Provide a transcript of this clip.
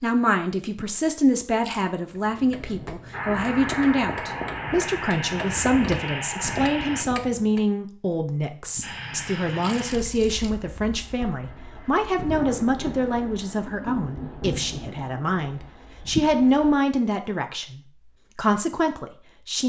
Now mind, if you persist in this bad habit of laughing at people, I will have you turned out." Mr. Cruncher, with some diffidence, explained himself as meaning Old Nix, through her long association with the French family, might have known as much of their language as of her own, if she had had a mind. She had no mind in that direction. Consequently, she